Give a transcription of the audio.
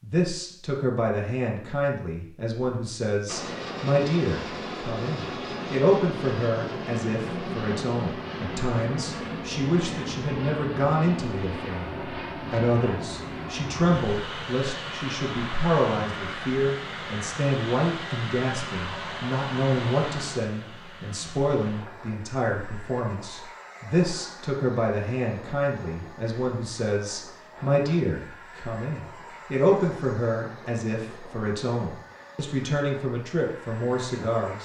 This took her by the hand kindly, as one who says, "My dear, come in." It opened for her as if for its own. At times, she wished that she had never gone into the affair. At others, she trembled lest she should be paralyzed with fear and stand white and gasping, not knowing what to say and spoiling the entire performance. This took her by the hand kindly, as one who says, "My dear, come in." It opened for her as if for its own. Just returning from a trip for more cigars,